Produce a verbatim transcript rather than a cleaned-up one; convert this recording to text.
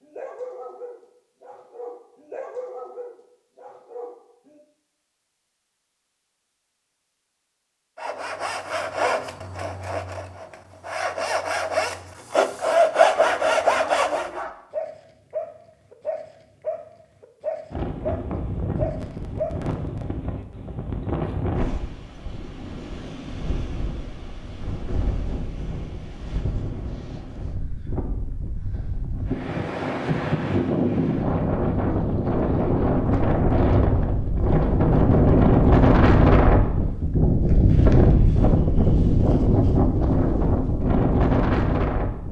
(no speech)